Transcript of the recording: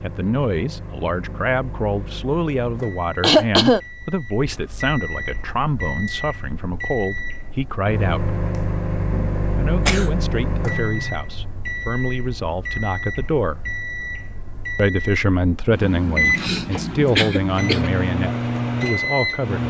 At the noise, a large crab crawled slowly out of the water and, with a voice that sounded like a trombone suffering from a cold, he cried out. Pinocchio went straight to the fairy's house, firmly resolved to knock at the door. Cried the fisherman threateningly, and still holding on to the marionette, who was all covered